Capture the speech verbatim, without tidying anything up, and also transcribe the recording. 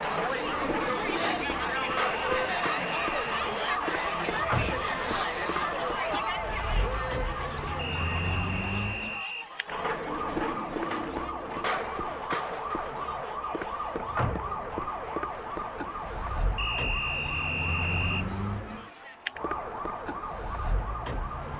(no speech)